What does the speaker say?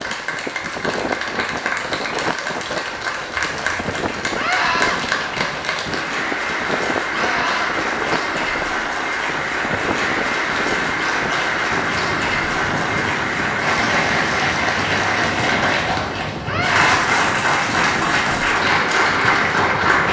(no speech)